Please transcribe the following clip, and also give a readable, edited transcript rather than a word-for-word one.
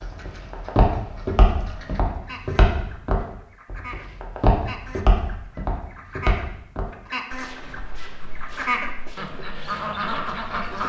(no speech)